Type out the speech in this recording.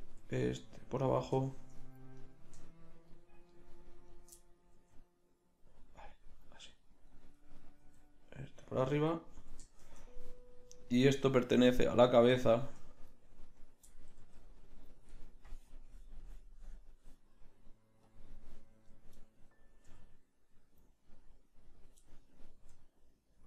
por abajo. Vale, así. Por arriba. Y esto pertenece a la cabeza.